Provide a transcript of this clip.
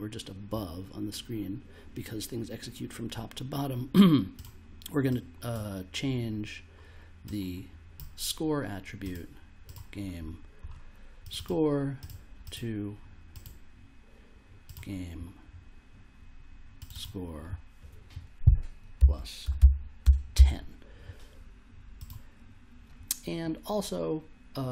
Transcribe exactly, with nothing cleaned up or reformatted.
we're just above on the screen because things execute from top to bottom. We're going to uh, change the score attribute game score to game score plus ten. And also